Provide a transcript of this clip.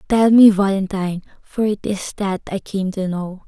Tell me, Valentine, for it is that I came to know.